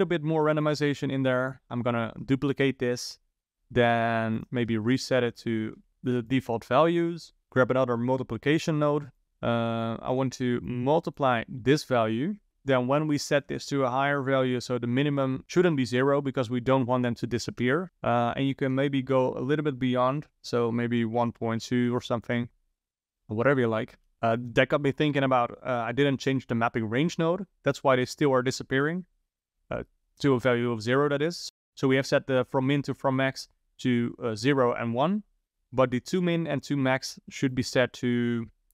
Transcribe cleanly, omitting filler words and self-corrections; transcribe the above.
a bit more randomization in there. I'm gonna duplicate this, then maybe reset it to the default values, grab another multiplication node. I want to multiply this value. Then when we set this to a higher value, so the minimum shouldn't be 0 because we don't want them to disappear. And you can maybe go a little bit beyond, so maybe 1.2 or something, whatever you like. That got me thinking about, I didn't change the mapping range node. That's why they still are disappearing to a value of 0, that is. So we have set the from min to from max to 0 and 1, but the to min and to max should be set to